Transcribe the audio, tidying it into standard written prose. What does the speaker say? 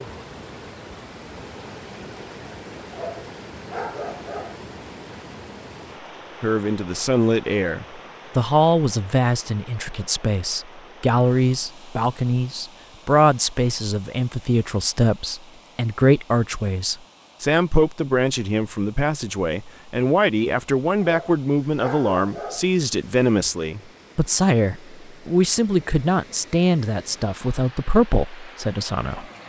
Curve into the sunlit air. The hall was a vast and intricate space. Galleries, balconies, broad spaces of amphitheatral steps, and great archways. Sam poked the branch at him from the passageway, and Whitey, after one backward movement of alarm, seized it venomously. "But sire, we simply could not stand that stuff without the purple," said Asano.